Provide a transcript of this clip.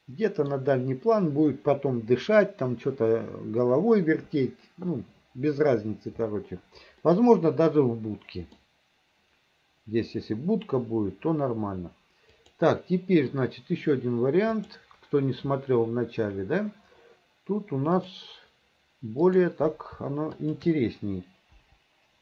Где-то на дальний план будет потом дышать, там что-то головой вертеть. Ну, без разницы, короче. Возможно, даже в будке. Здесь, если будка будет, то нормально. Так, теперь, значит, еще один вариант. Кто не смотрел в начале, да? Тут у нас более так оно интересней.